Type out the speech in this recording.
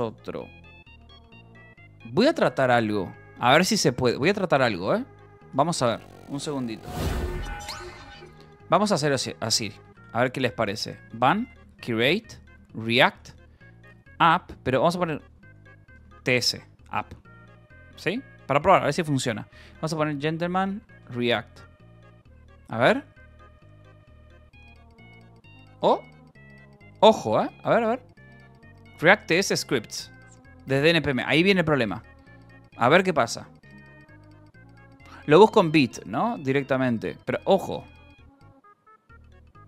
otro. Voy a tratar algo. A ver si se puede. Voy a tratar algo, ¿eh? Vamos a ver. Un segundito. Vamos a hacer así. A ver qué les parece. Van, Create, React, App. Pero vamos a poner TS, App. ¿Sí? Para probar, a ver si funciona. Vamos a poner Gentleman, React. A ver. Oh. Ojo, ¿eh? A ver, a ver. React TS Scripts. Desde NPM. Ahí viene el problema. A ver qué pasa. Lo busco en Bit, ¿no? Directamente. Pero ojo.